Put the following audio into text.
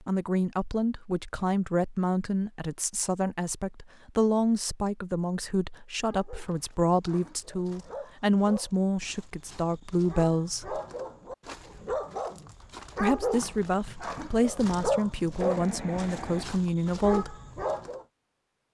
On the green upland, which climbed Red Mountain at its southern aspect, the long spike of the monk's hood shot up from its broad-leaved tool, and once more shook its dark blue bells. Perhaps this rebuff placed the master and pupil once more in the close communion of old.